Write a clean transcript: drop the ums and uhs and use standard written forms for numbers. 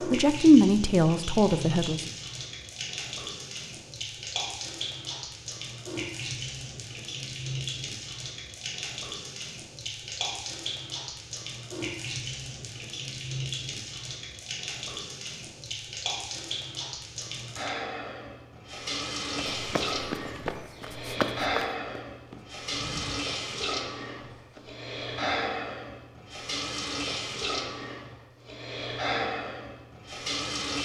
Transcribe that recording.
projecting many tales told of the Headless.